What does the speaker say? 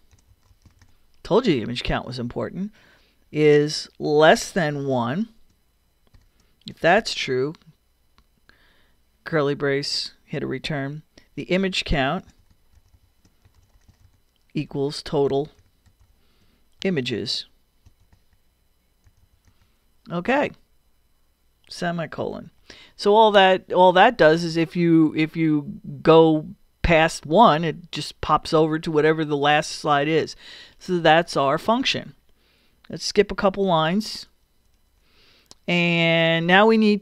told you the image count was important, is less than 1. If that's true, curly brace, hit a return, the image count equals total images. Okay. Semicolon. So all that does is if you go past 1, it just pops over to whatever the last slide is. So that's our function. Let's skip a couple lines. And now we need